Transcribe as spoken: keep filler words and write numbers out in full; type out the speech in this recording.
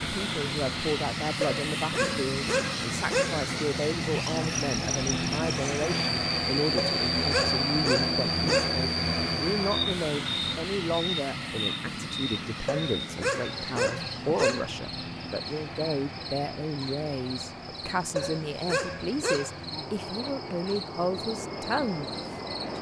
People who have poured out their blood on the battlefield and sacrificed the available armed men of an entire generation in order to encompass a union quite peaceful, will not remain any longer in an attitude of dependence on great power or on Russia, but will go their own ways. Castles in the air, if he pleases, if he will only hold his tongue.